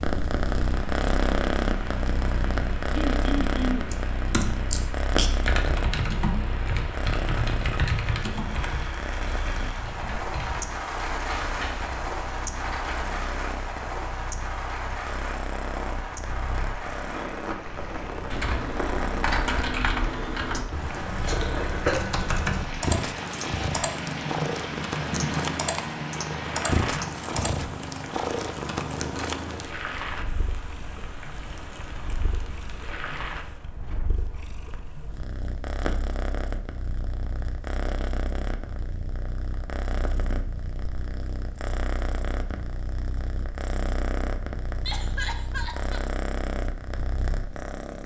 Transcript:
(no speech)